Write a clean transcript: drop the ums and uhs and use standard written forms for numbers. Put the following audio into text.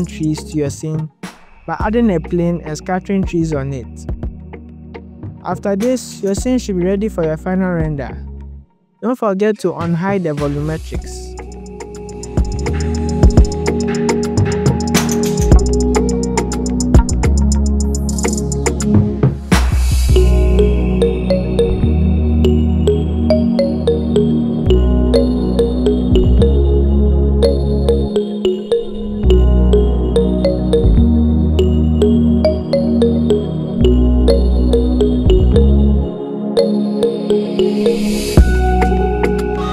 trees to your scene by adding a plane and scattering trees on it. After this, your scene should be ready for your final render. Don't forget to unhide the volumetrics.